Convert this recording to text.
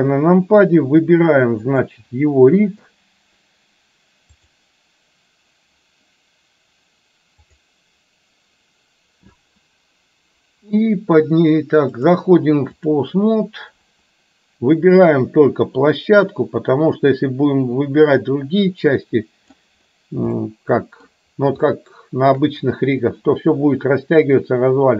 На нампаде выбираем, значит, его риск. И под ней так заходим в PostMod. Выбираем только площадку, потому что если будем выбирать другие части, как на обычных ригах, то все будет растягиваться, разваливаться.